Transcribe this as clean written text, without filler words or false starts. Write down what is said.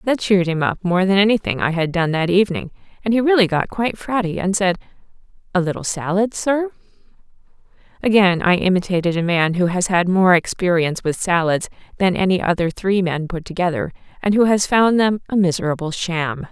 That cheered him up more than anything I had done that evening, and he really got quite fratty and said, "A little salad, sir?" Again, I imitated a man who has had more experience with salads than any other 3 men put together, and who has found them a miserable sham.